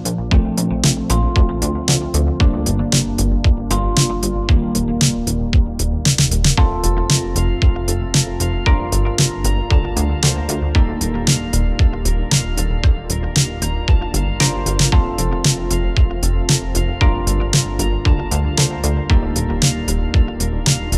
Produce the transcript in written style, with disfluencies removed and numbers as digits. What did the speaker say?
(no speech)